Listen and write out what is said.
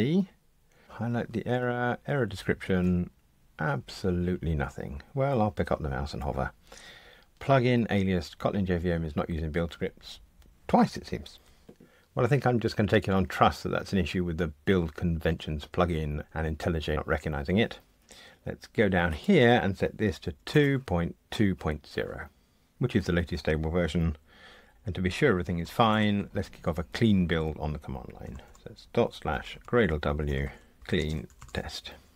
Highlight the error description, absolutely nothing. Well, I'll pick up the mouse and hover. Plugin alias Kotlin JVM is not using build scripts. Twice it seems. Well, I think I'm just going to take it on trust that that's an issue with the build conventions plugin and IntelliJ not recognizing it. Let's go down here and set this to 2.2.0, which is the latest stable version. And to be sure everything is fine, let's kick off a clean build on the command line. So it's /gradlew clean test.